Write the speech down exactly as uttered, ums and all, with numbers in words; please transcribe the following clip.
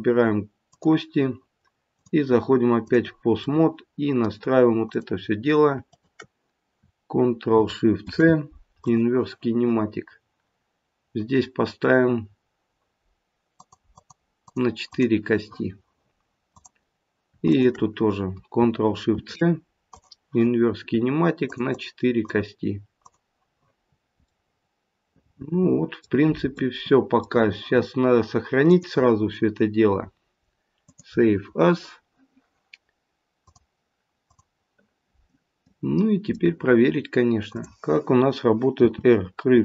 Выбираем кости и заходим опять в постмод и настраиваем вот это все дело. контрол шифт си, Inverse Kinematic. Здесь поставим на четыре кости. И эту тоже контрол шифт си, Inverse Kinematic на четыре кости. Ну вот, в принципе, все пока. Сейчас надо сохранить сразу все это дело. Save as. Ну и теперь проверить, конечно, как у нас работает R.